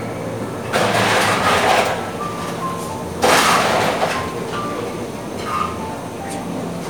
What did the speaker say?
(no speech)